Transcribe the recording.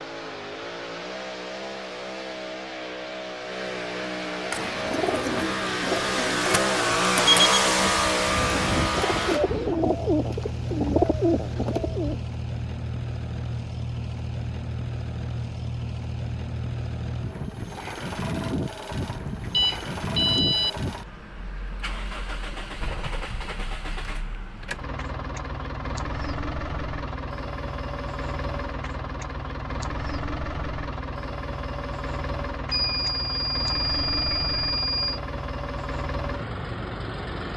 (no speech)